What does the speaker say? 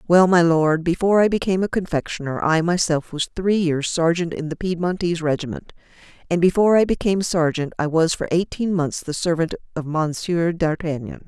Well, my lord, before I became a confectioner, I myself was 3 years sergeant in the Piedmontese regiment, and before I became sergeant, I was for 18 months the servant of Monsieur d'Artagnan.